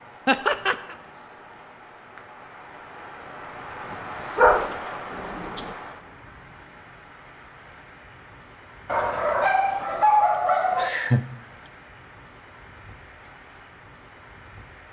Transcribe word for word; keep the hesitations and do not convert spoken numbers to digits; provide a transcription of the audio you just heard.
(no speech)